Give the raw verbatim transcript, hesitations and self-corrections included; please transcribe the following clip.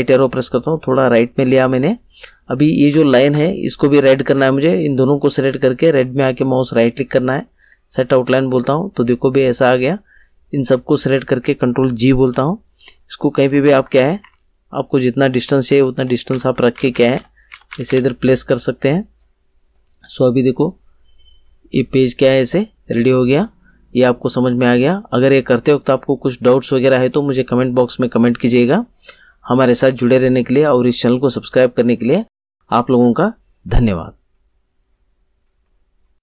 Right arrow press करता हूँ, थोड़ा राइट में लिया मैंने। अभी ये जो लाइन है इसको भी रेड करना है मुझे, इन दोनों को सिलेक्ट करके रेड में आके माउस राइट क्लिक करना है, सेट आउटलाइन बोलता हूँ तो देखो भी ऐसा आ गया। इन सबको सिलेक्ट करके कंट्रोल जी बोलता हूँ। इसको कहीं पे भी आप क्या है, आपको जितना डिस्टेंस चाहिए उतना डिस्टेंस आप रख के क्या है इसे इधर प्लेस कर सकते हैं। सो अभी देखो ये पेज क्या है ऐसे रेडी हो गया, ये आपको समझ में आ गया। अगर ये करते वक्त आपको कुछ डाउट्स वगैरह है तो मुझे कमेंट बॉक्स में कमेंट कीजिएगा। हमारे साथ जुड़े रहने के लिए और इस चैनल को सब्सक्राइब करने के लिए आप लोगों का धन्यवाद।